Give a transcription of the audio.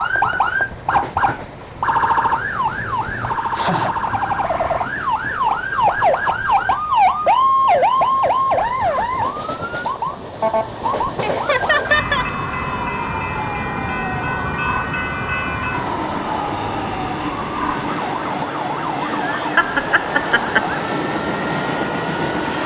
(no speech)